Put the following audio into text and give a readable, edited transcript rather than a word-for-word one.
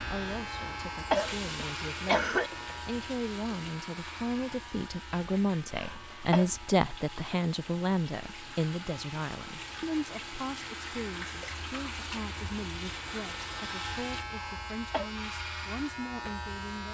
Alonso took up his game years later, and carried it on until the final defeat of Agramonte and his death at the hands of Rolando in the desert island. Remnants of past experiences filled the heart of many with dread at the thought of the French armies once more invading their